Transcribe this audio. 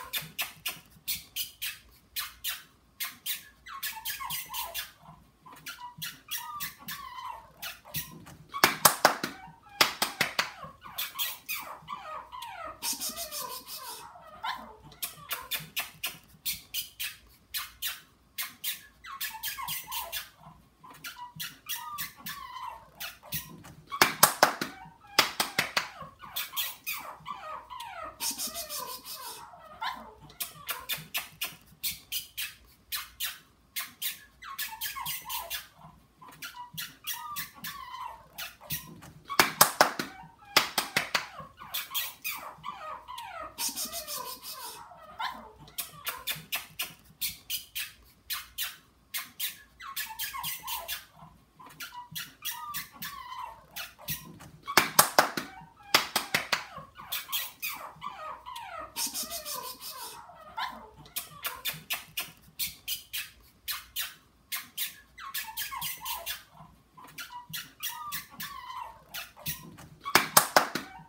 (no speech)